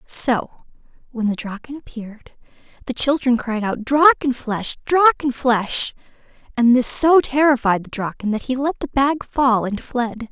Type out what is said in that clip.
So, when the Draken appeared, the children cried out, "Drakenflesh! Drakenflesh!" And this so terrified the Draken that he let the bag fall and fled.